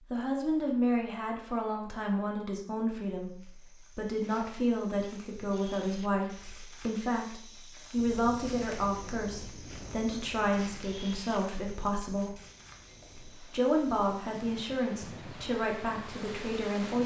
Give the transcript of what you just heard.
The husband of Mary had for a long time wanted his own freedom, but did not feel that he could go without his wife. In fact, he resolved to get her off first, then to try and escape himself, if possible. Joe and Bob had the assurance to write back to the trader and oyster